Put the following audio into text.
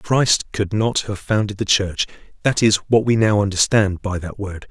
Christ could not have founded the church. That is what we now understand by that word.